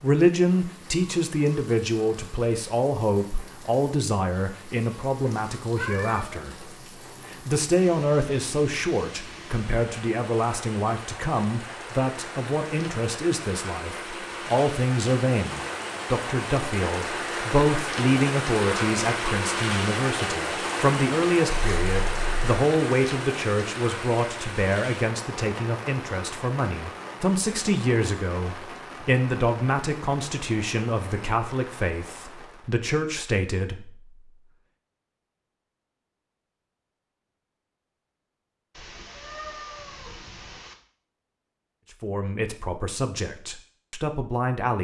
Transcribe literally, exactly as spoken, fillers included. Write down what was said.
Religion teaches the individual to place all hope, all desire in a problematical hereafter. The stay on earth is so short compared to the everlasting life to come that of what interest is this life? All things are vain. Doctor Duffield, both leading authorities at Princeton University. From the earliest period, the whole weight of the church was brought to bear against the taking of interest for money. Some sixty years ago, in the dogmatic constitution of the Catholic faith, the Church stated, form its proper subject, up a blind alley